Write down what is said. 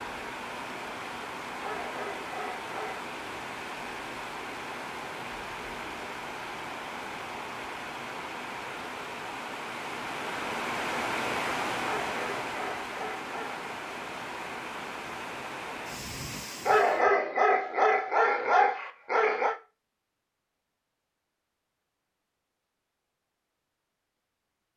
(no speech)